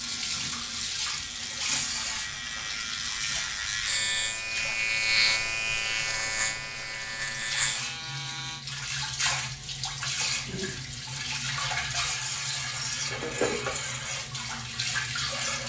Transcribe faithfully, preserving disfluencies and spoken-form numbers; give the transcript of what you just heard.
(no speech)